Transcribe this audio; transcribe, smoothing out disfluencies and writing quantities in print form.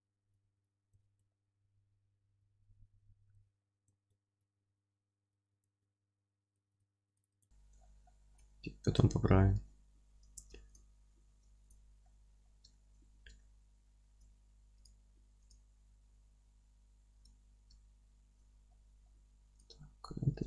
Потом поправим. Так, это